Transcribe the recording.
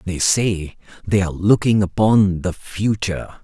They say they are looking upon the future.